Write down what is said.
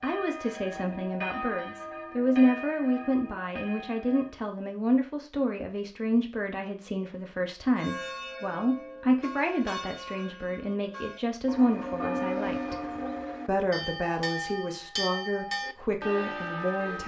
I was to say something about birds. There was never a week went by in which I didn't tell them a wonderful story of a strange bird I had seen for the first time. Well, I could write about that strange bird and make it just as wonderful as I liked. Better of the battle as he was stronger, quicker, and more intelligent.